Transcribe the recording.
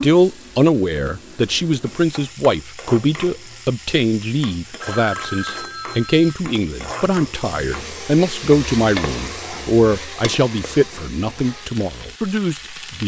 Still unaware that she was the prince's wife, Kurbita obtained leave of absence and came to England. But I'm tired and must go to my room, or I shall be fit for nothing tomorrow. Produced